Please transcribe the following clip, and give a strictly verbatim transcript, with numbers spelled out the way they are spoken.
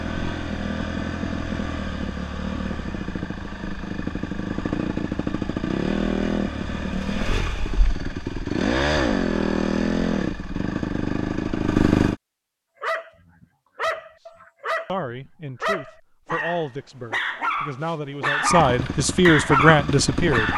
Sorry, in truth, for all Vicksburg, because now that he was outside, his fears for Grant disappeared.